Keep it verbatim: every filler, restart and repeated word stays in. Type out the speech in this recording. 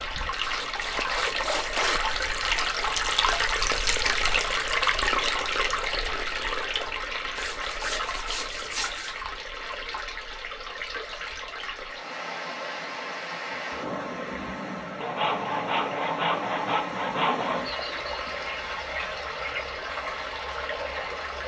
(no speech)